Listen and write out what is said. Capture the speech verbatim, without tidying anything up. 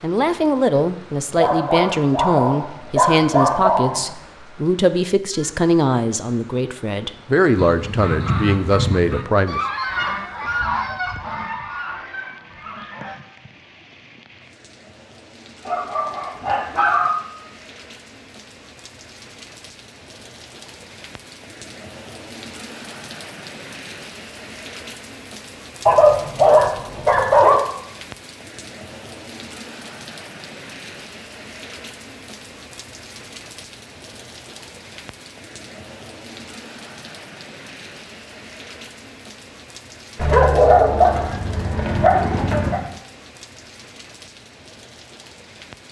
And laughing a little, in a slightly bantering tone, his hands in his pockets, Rouletabille fixed his cunning eyes on the great Fred. Very large tonnage being thus made a primus.